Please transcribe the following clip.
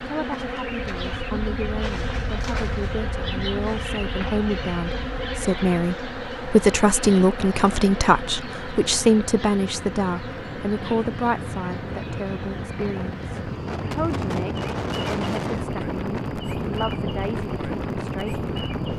How about a happy days on the Urania, when Papa grew better and we were all safe and homeward bound, said Mary, with a trusting look and comforting touch which seemed to banish the dark and recall the bright side of that terrible experience. I told you, Meg, when I had been stuck in you, and loved the daisy that kept them straight.